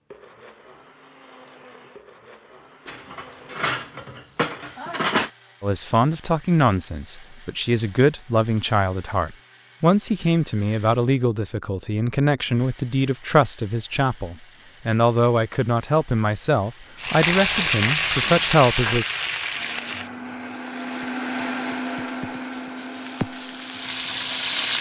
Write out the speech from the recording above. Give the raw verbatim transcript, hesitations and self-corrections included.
is fond of talking nonsense, but she is a good, loving child at heart. Once he came to me about a legal difficulty in connection with the deed of trust of his chapel, and although I could not help him myself, I directed him to such help as was...